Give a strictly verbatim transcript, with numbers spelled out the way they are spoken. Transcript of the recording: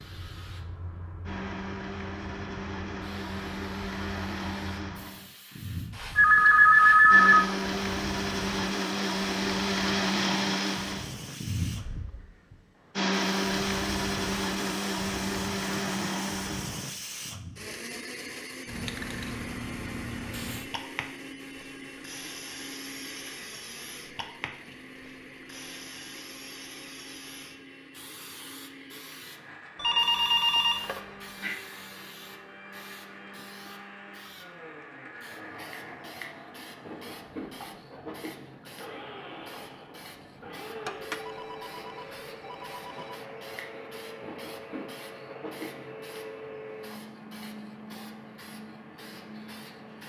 (no speech)